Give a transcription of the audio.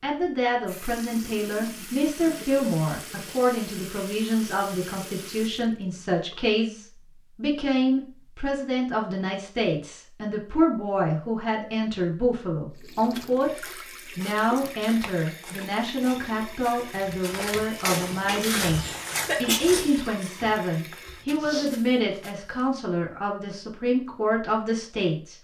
At the death of President Taylor, Mr. Fillmore, according to the provisions of the Constitution in such case, became President of the United States, and the poor boy who had entered Buffalo on foot now entered the national capital as the ruler of a mighty nation. In 1827, he was admitted as Counselor of the Supreme Court of the state,